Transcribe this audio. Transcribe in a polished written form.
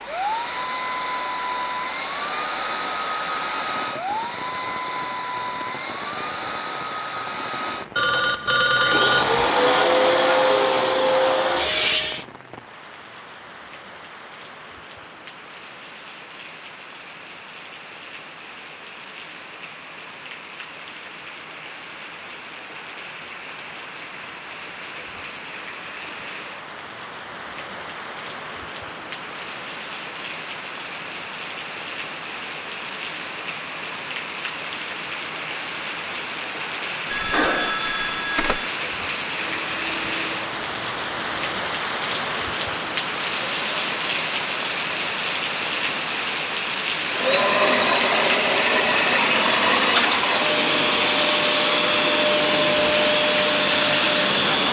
(no speech)